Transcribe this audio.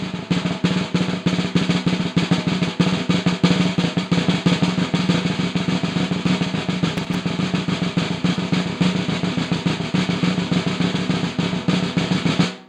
(no speech)